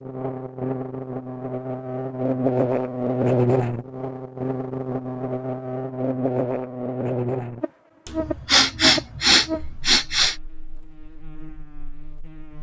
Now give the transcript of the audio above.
(no speech)